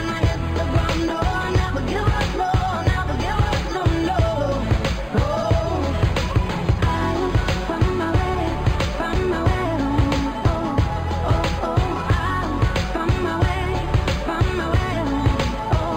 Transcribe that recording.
(no speech)